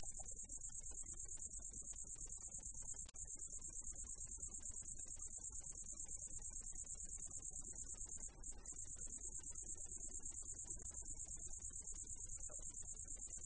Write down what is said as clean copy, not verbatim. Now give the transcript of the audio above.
(no speech)